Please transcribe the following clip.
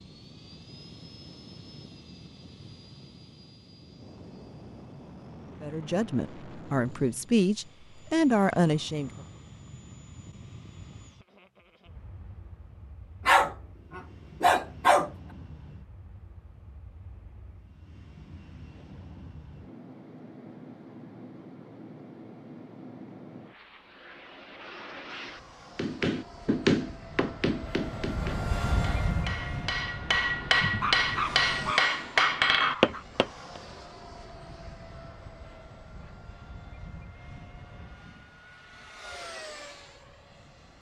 Better judgment, our improved speech, and our unashamed